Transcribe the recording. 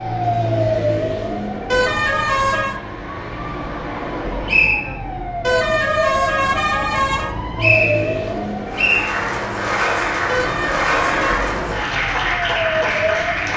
(no speech)